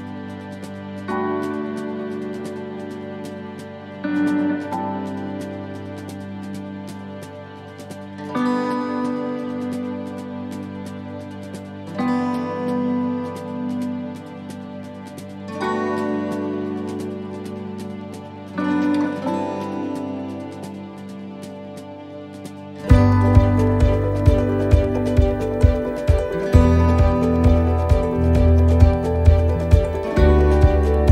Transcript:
(no speech)